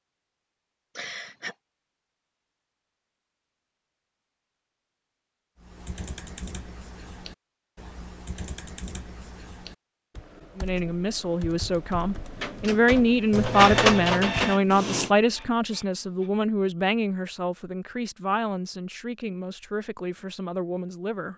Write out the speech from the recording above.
Eliminating a missile, he was so calm. In a very neat and methodical manner, showing not the slightest consciousness of the woman who was banging herself with increased violence and shrieking most terrifically for some other woman's liver.